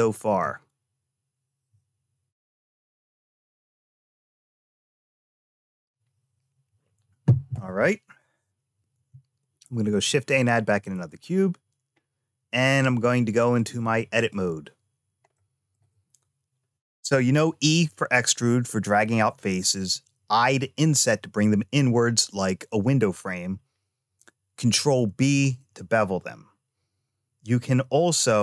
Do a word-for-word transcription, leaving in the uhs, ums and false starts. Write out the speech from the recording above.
so far. All right. I'm going to go Shift A and add back in another cube. And I'm going to go into my edit mode. So you know E for extrude for dragging out faces, I to inset to bring them inwards like a window frame, Control B to bevel them. You can also